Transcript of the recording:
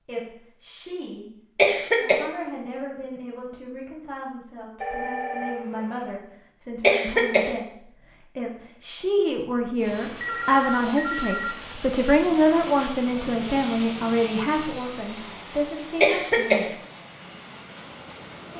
if my father had never been able to reconcile himself to pronounce the name of my mother since we were dead. If she were here, I would not hesitate. But to bring another orphan into a family already half orphaned doesn't seem right to me.